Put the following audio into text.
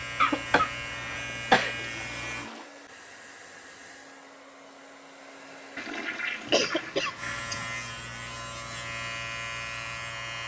(no speech)